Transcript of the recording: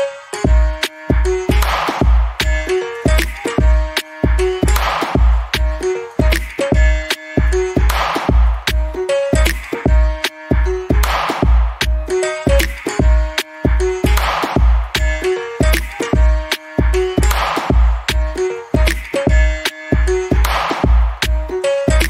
(no speech)